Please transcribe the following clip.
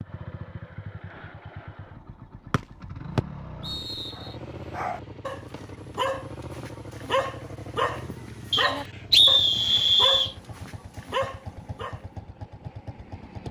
(no speech)